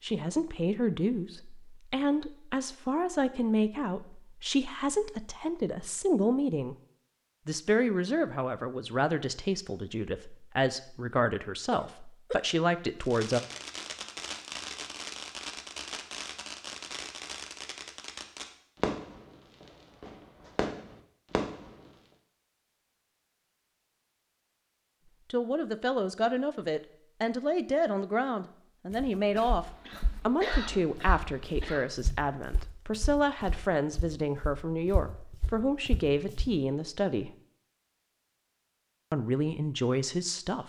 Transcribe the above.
She hasn't paid her dues. And, as far as I can make out, she hasn't attended a single meeting." This very reserve, however, was rather distasteful to Judith, as regarded herself, but she liked it towards till one of the fellows got enough of it, and lay dead on the ground, and then he made off. A month or two after Kate Ferris's advent, Priscilla had friends visiting her from New York, for whom she gave a tea in the study. "One really enjoys his stuff,"